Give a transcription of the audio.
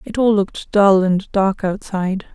It all looked dull and dark outside.